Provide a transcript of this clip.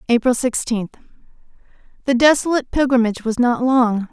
April 16th. The desolate pilgrimage was not long.